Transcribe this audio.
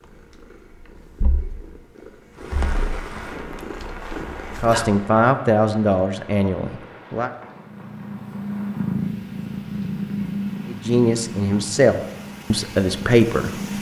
costing $5,000 annually. What? A genius in himself of his paper.